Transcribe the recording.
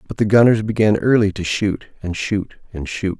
But the gunners began early to shoot and shoot and shoot.